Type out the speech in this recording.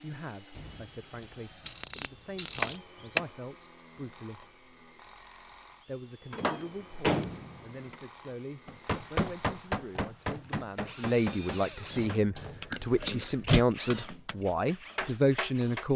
You have, I said frankly, but at the same time, as I felt, brutally. There was a considerable pause, and then he said slowly, "When I went into the room, I told the man that the lady would like to see him, to which he simply answered, 'Why?' Devotion in a